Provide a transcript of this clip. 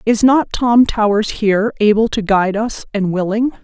Is not Tom Towers here able to guide us and willing?